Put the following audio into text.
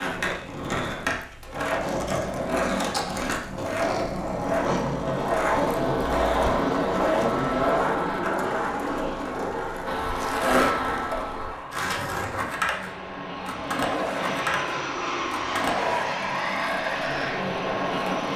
(no speech)